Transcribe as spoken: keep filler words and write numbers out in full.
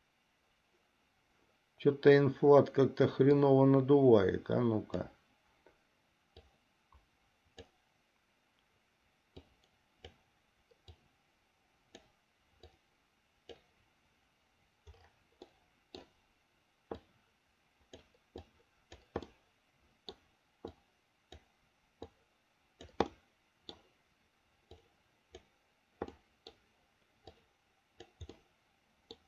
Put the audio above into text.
Что-то инфлат как-то хреново надувает. А ну-ка.